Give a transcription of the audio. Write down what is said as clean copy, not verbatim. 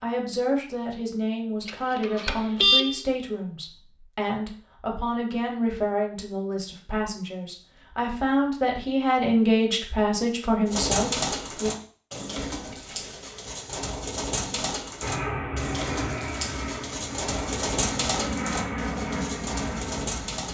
I observed that his name was printed upon 3 state rooms, and, upon again referring to the list of passengers, I found that he had engaged passage for himself